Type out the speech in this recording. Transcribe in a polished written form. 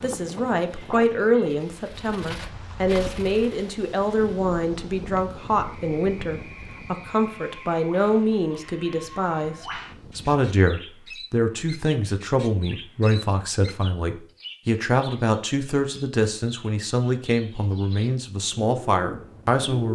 This is ripe quite early in September and is made into elder wine to be drunk hot in winter, a comfort by no means to be despised. Spotted Deer, there are two things that trouble me, Running Fox said finally. He had traveled about 2/3 of the distance when he suddenly came upon the remains of a small fire. Eyes were